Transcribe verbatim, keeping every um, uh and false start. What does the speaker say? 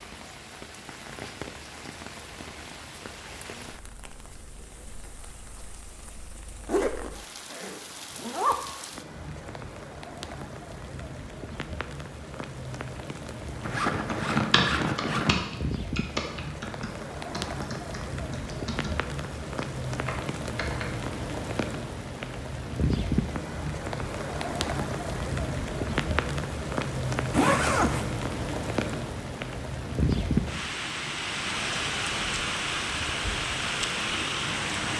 (no speech)